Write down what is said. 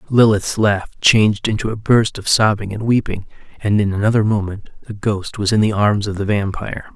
Lilith's laugh changed into a burst of sobbing and weeping, and in another moment the ghost was in the arms of the vampire.